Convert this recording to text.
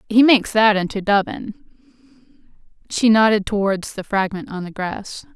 He makes that into dubbin." She nodded towards the fragment on the grass.